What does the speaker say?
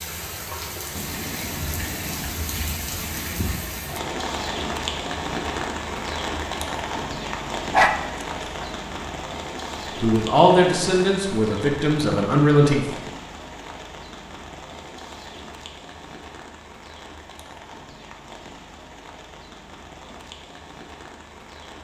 who with all their descendants were the victims of an unrelenting